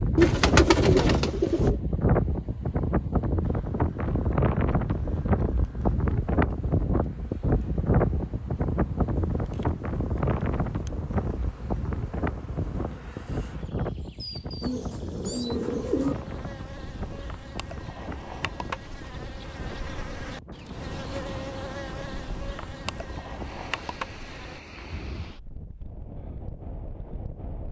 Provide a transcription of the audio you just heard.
(no speech)